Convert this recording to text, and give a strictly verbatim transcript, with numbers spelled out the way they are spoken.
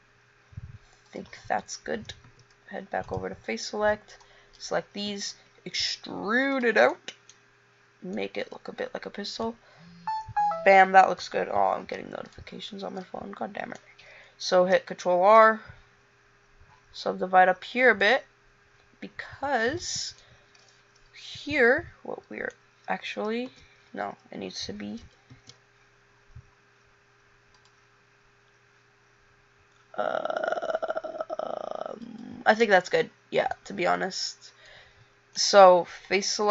I think that's good. Head back over to face select, select these, extrude it out, make it look a bit like a pistol. Bam, that looks good. Oh, I'm getting notifications on my phone. God damn it. So hit Control R, subdivide up here a bit, because here, what we're actually, no, it needs to be uh, I think that's good, yeah, to be honest. So face select.